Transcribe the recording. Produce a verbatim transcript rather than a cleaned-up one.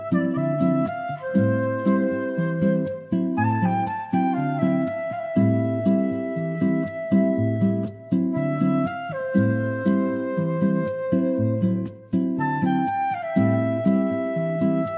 (no speech)